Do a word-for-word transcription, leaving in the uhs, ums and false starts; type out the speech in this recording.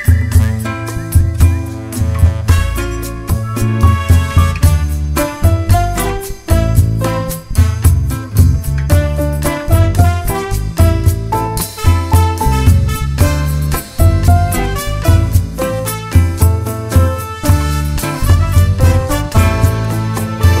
(no speech)